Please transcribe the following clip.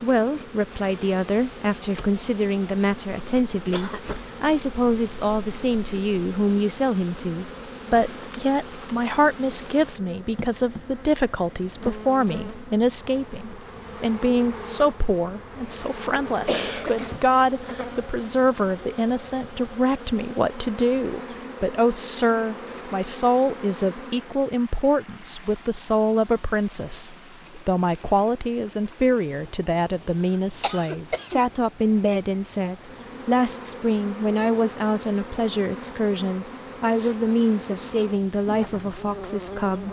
"Well," replied the other, after considering the matter attentively, "I suppose it's all the same to you whom you sell him to." "But yet my heart misgives me because of the difficulties before me in escaping, in being so poor and so friendless. Good God, the preserver of the innocent, direct me what to do! But, oh, sir, my soul is of equal importance with the soul of a princess, though my quality is inferior to that of the meanest slave." He sat up in bed and said, "Last spring, when I was out on a pleasure excursion, I was the means of saving the life of a fox's cub.